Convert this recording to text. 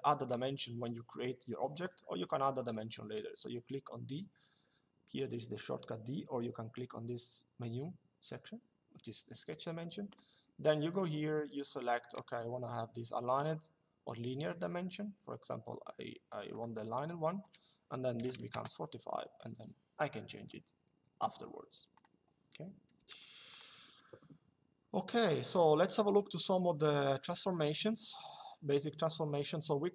add a dimension when you create your object, or you can add a dimension later. So you click on D. Here there is the shortcut D, or you can click on this menu section, which is the sketch dimension. Then you go here, you select, okay, I want to have this aligned or linear dimension. For example, I want the aligned one, and then this becomes 45, and then I can change it afterwards. Okay, so let's have a look to some of the transformations, basic transformations. So we